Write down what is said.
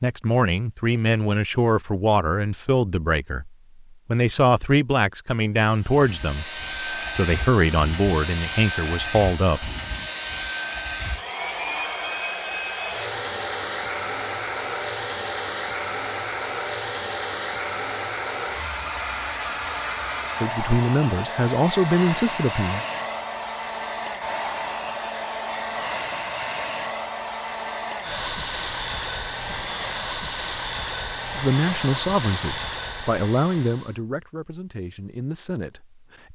Next morning 3 men went ashore for water and filled the breaker, when they saw 3 blacks coming down towards them. So they hurried on board, and the anchor was hauled up. Between the members has also been insisted upon. The national sovereignty, by allowing them a direct representation in the Senate